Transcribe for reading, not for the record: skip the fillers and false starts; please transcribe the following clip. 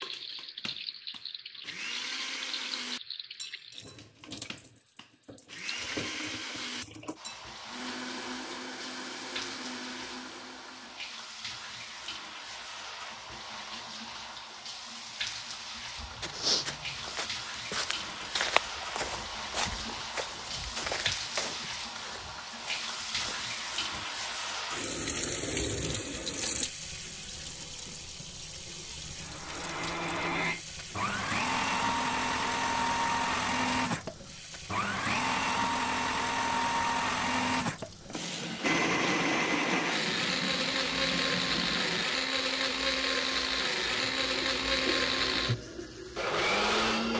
(no speech)